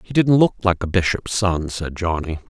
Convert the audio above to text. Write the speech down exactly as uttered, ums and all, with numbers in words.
"He didn't look like a bishop's son," said Johnny.